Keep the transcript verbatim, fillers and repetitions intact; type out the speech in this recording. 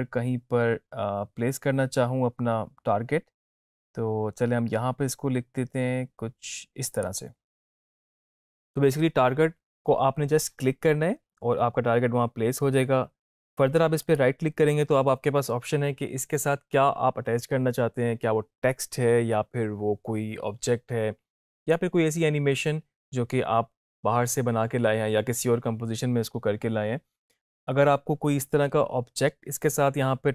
कहीं पर प्लेस करना चाहूँ अपना टारगेट, तो चले हम यहाँ पे इसको लिख देते हैं कुछ इस तरह से। तो बेसिकली टारगेट को आपने जस्ट क्लिक करना है और आपका टारगेट वहाँ प्लेस हो जाएगा। फर्दर आप इस पर राइट क्लिक करेंगे तो अब आपके पास ऑप्शन है कि इसके साथ क्या आप अटैच करना चाहते हैं, क्या वो टेक्स्ट है या फिर वो कोई ऑब्जेक्ट है या फिर कोई ऐसी एनिमेशन जो कि आप बाहर से बना के लाए हैं या किसी और कंपोजिशन में इसको करके लाए हैं। अगर आपको कोई इस तरह का ऑब्जेक्ट इसके साथ यहाँ पे